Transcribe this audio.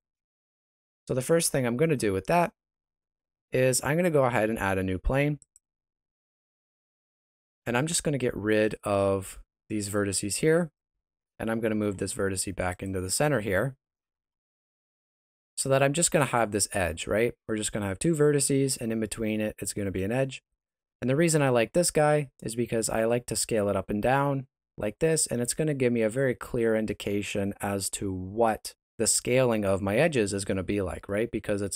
So the first thing I'm going to do with that is I'm going to go ahead and add a new plane. And I'm just going to get rid of these vertices here. And I'm going to move this vertice back into the center here. So that I'm just going to have this edge, right? We're just going to have two vertices, and in between it, it's going to be an edge. And the reason I like this guy is because I like to scale it up and down like this, and it's going to give me a very clear indication as to what the scaling of my edges is going to be like, right? Because it's